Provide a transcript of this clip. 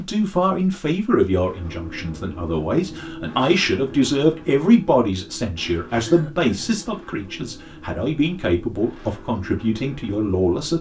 too far in favour of your injunctions than otherwise, and I should have deserved everybody's censure as the basest of creatures had I been capable of contributing to your lawless